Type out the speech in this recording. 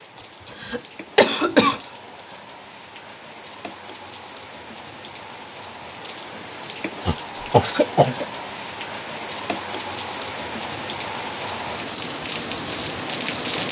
(no speech)